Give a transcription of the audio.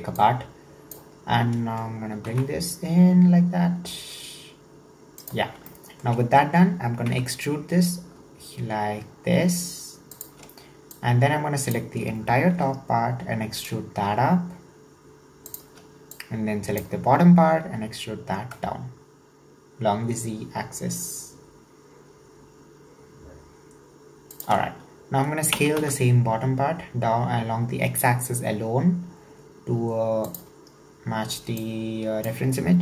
apart, and now I'm gonna bring this in like that. Yeah, now with that done, I'm gonna extrude this like this, and then I'm gonna select the entire top part and extrude that up, and then select the bottom part and extrude that down along the Z axis. Alright, now I'm gonna scale the same bottom part down along the X axis alone to match the reference image.